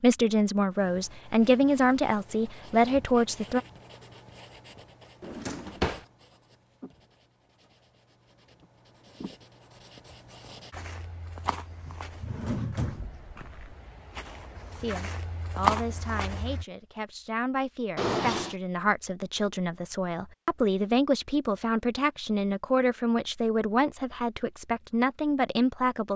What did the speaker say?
Mr. Dinsmore rose, and giving his arm to Elsie, led her towards the throne. All this time hatred, kept down by fear, festered in the hearts of the children of the soil. Happily the vanquished people found protection in a quarter from which they would once have had to expect nothing but implacable